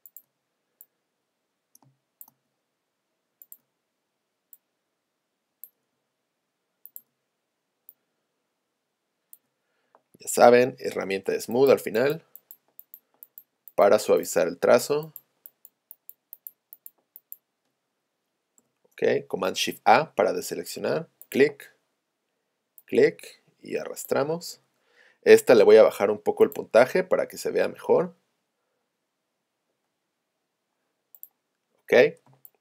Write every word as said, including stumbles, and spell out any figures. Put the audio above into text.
Ya saben, herramienta de Smooth al final para suavizar el trazo. Ok, Command Shift A para deseleccionar. Clic, clic y arrastramos. Esta le voy a bajar un poco el puntaje para que se vea mejor. Ok,